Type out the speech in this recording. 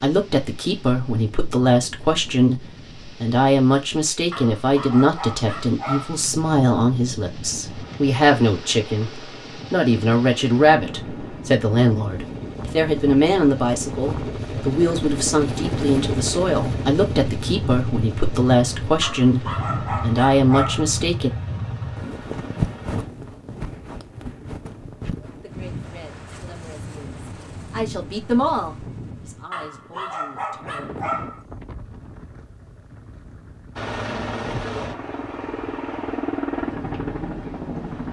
I looked at the keeper when he put the last question, and I am much mistaken if I did not detect an evil smile on his lips. "We have no chicken, not even a wretched rabbit," said the landlord. If there had been a man on the bicycle, the wheels would have sunk deeply into the soil. I looked at the keeper when he put the last question, and I am much mistaken. The great red, clever as he is. I shall beat them all. His eyes bulging with terror.